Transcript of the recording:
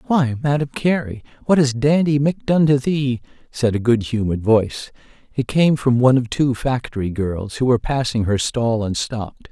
"Why, Madam Carey, what has Dandy Mick done to thee?" said a good-humoured voice. It came from one of 2 factory girls who were passing her stall unstopped.